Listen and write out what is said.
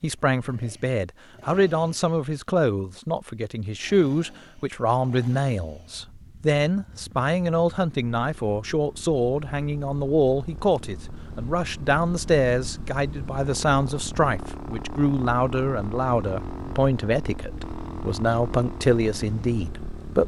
He sprang from his bed, hurried on some of his clothes, not forgetting his shoes, which were armed with nails. Then, spying an old hunting knife or short sword hanging on the wall, he caught it, and rushed down the stairs, guided by the sounds of strife, which grew louder and louder. Point of etiquette was now punctilious indeed.